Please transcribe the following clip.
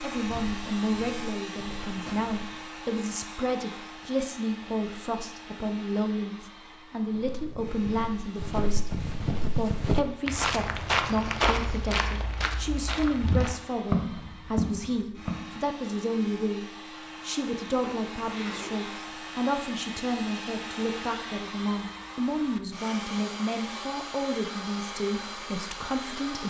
every morning and more regularly than it comes now, there was a spread of glistening hoar frost upon the lowlands and the little open lands in the forest. Upon every spot not ill-protected, she was swimming breast forward, as was he, for that was his only way, she with a dog-like paddling stroke, and often she turned her head to look backward at the man. The morning was one to make men far older than these two most confident